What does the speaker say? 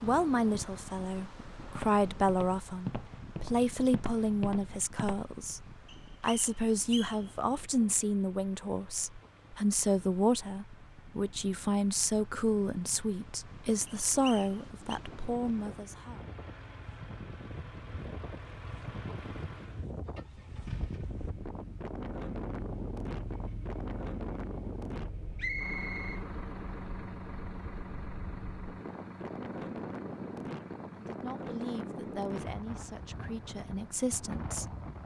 "Well, my little fellow," cried Bellerophon, playfully pulling one of his curls, "I suppose you have often seen the winged horse, and so the water, which you find so cool and sweet, is the sorrow of that poor mother's heart." And did not believe that there was any such creature in existence.